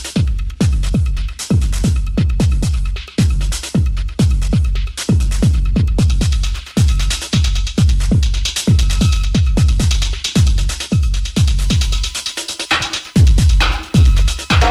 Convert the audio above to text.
(no speech)